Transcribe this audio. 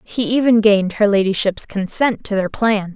He even gained her ladyship's consent to their plan.